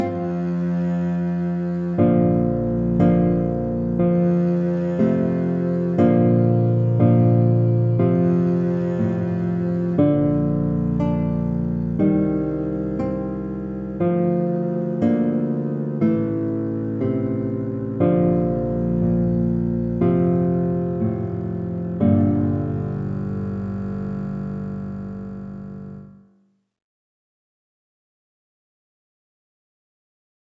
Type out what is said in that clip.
(no speech)